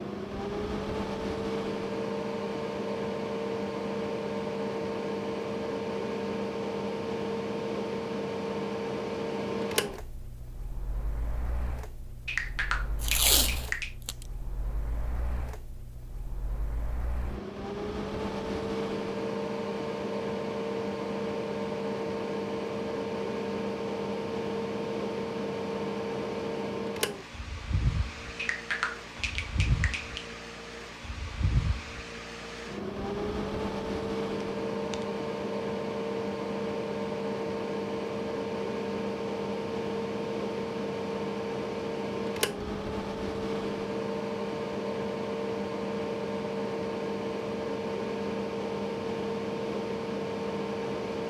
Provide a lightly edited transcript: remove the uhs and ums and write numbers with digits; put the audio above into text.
(no speech)